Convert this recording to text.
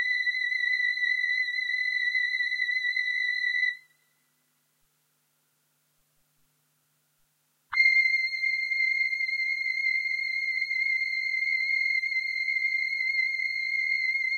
(no speech)